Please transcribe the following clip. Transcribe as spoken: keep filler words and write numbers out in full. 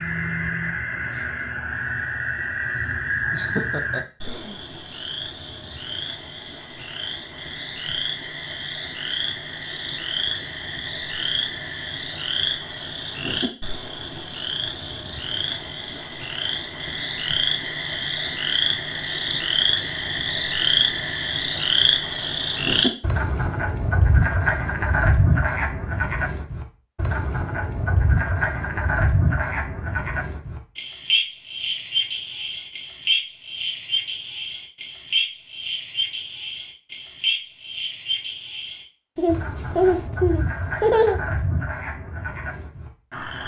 (no speech)